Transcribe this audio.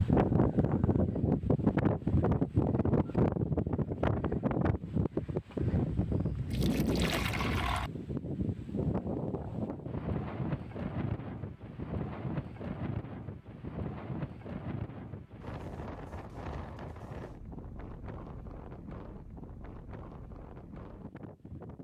(no speech)